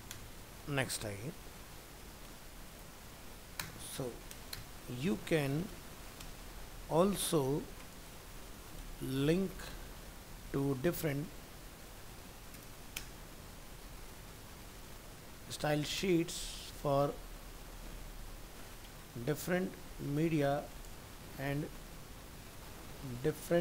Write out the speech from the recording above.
next again. So you can also link to different style sheets for different media and different